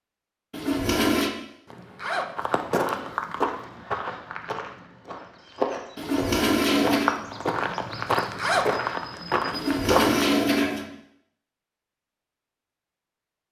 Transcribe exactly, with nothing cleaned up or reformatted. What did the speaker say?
(no speech)